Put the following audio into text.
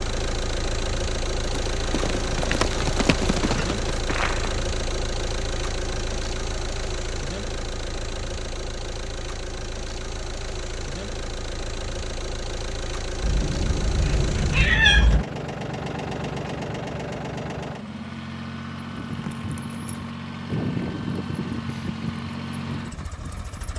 (no speech)